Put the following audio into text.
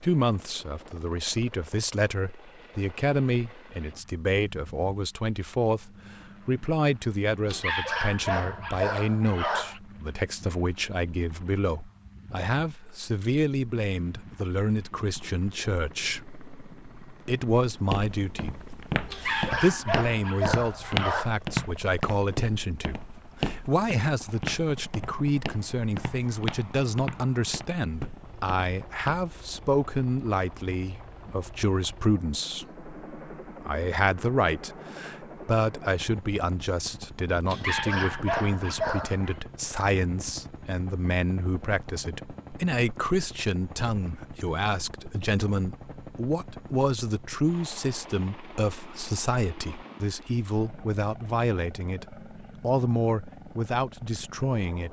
2 months after the receipt of this letter, the Academy, in its debate of August 24th, replied to the address of its pensioner by a note, the text of which I give below. I have severely blamed the learned Christian Church. It was my duty. This blame results from the facts which I call attention to. Why has the Church decreed concerning things which it does not understand? I have spoken lightly of jurisprudence. I had the right, but I should be unjust did I not distinguish between this pretended science and the men who practice it. In a Christian tongue, you asked, gentlemen, what was the true system of society? This evil without violating it, all the more without destroying it.